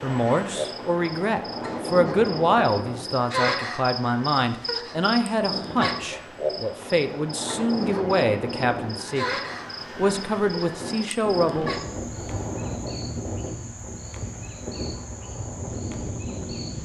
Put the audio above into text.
remorse, or regret. For a good while, these thoughts occupied my mind, and I had a hunch that fate would soon give away the captain's secret. It was covered with seashell rubble.